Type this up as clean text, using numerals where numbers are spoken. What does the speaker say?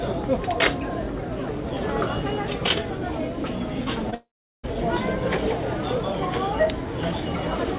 (no speech)